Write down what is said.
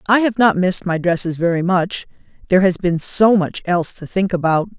I have not missed my dresses very much. There has been so much else to think about.